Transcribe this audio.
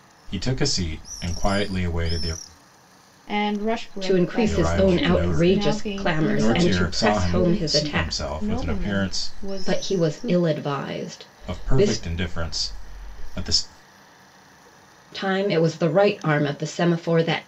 He took a seat and quietly awaited the to increase his own outrageous clamors and to press home his attack. With an appearance but he was ill-advised. Of perfect indifference. At this time, it was the right arm of the semaphore that